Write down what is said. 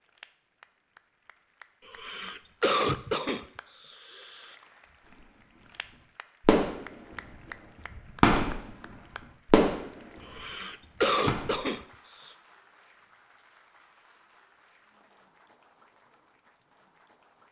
(no speech)